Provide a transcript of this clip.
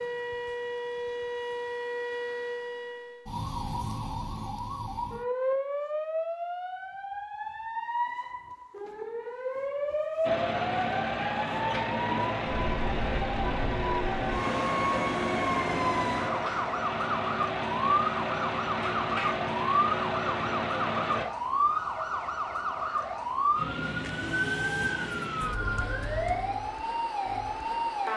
(no speech)